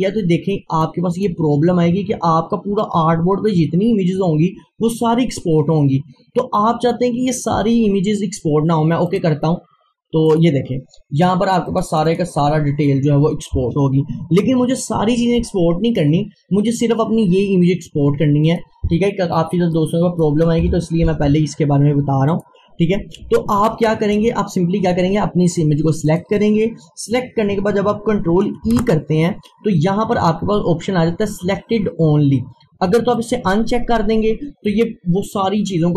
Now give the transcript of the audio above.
या तो देखें आपके पास ये प्रॉब्लम आएगी कि आपका पूरा आर्टबोर्ड पे जितनी इमेजेस होंगी वो सारी एक्सपोर्ट होंगी। तो आप चाहते हैं कि ये सारी इमेजेस एक्सपोर्ट ना हो। मैं ओके करता हूँ, तो ये देखें यहाँ पर आपके पास सारे का सारा डिटेल जो है वो एक्सपोर्ट होगी। लेकिन मुझे सारी चीज़ें एक्सपोर्ट नहीं करनी, मुझे सिर्फ अपनी ये इमेज एक्सपोर्ट करनी है। ठीक है, आपकी तो दोस्तों का प्रॉब्लम आएगी, तो इसलिए मैं पहले इसके बारे में बता रहा हूँ। ठीक है, तो आप क्या करेंगे, आप सिंपली क्या करेंगे, अपनी इस इमेज को सिलेक्ट करेंगे। सिलेक्ट करने के बाद जब आप कंट्रोल ई करते हैं तो यहाँ पर आपके पास ऑप्शन आ जाता है सिलेक्टेड ओनली। अगर तो आप इसे अनचेक कर देंगे तो ये वो सारी चीज़ों